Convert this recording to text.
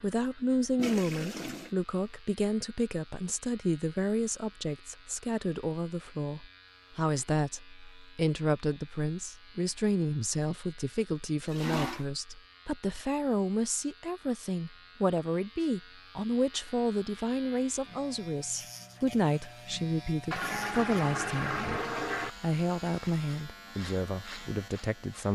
Without losing a moment, Lecoq began to pick up and study the various objects scattered over the floor. "How is that?" interrupted the prince, restraining himself with difficulty from an outburst. "But the pharaoh must see everything, whatever it be, on which fall the divine rays of Osiris." "Good night," she repeated, for the last time. I held out my hand. Observer would have detected some